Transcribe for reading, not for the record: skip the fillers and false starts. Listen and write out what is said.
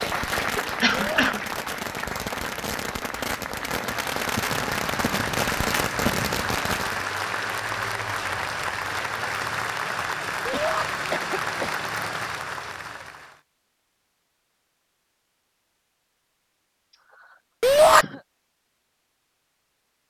(no speech)